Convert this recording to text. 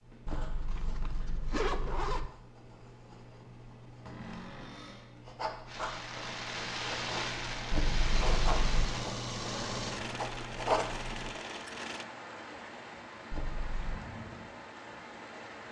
(no speech)